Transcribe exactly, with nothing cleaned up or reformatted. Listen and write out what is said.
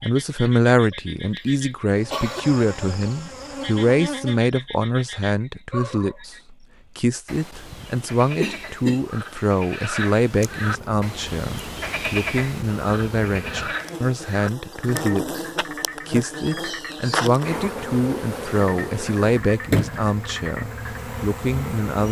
and with the familiarity and easy grace peculiar to him, he raised the maid of honor's hand to his lips, kissed it, and swung it to and fro as he lay back in his armchair, looking in another direction. Honor's hand to his lips, kissed it, and swung it to and fro as he lay back in his armchair, looking in another